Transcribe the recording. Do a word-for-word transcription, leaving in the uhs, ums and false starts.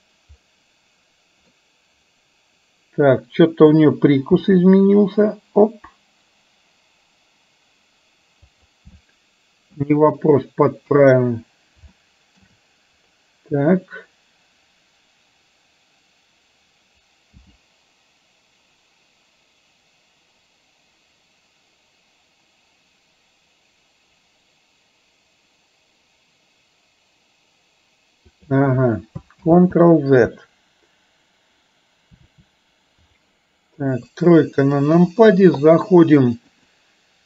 Так, что-то у нее прикус изменился. Оп. Не вопрос, подправим. Так. Ага. контрол-зет. Так, тройка на нампаде. Заходим